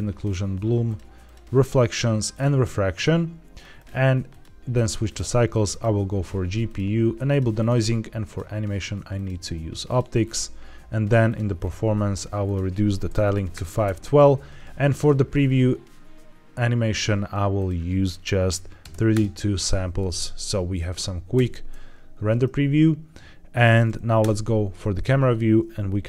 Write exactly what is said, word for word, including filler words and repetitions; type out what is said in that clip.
occlusion, bloom, reflections and refraction, and then switch to cycles. I will go for G P U, enable denoising, and for animation I need to use optics. And then in the performance I will reduce the tiling to five twelve, and for the preview animation I will use just thirty-two samples, so we have some quick render preview. And now let's go for the camera view, and we can